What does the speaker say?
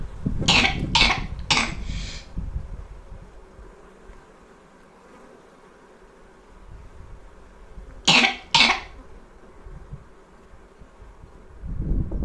(no speech)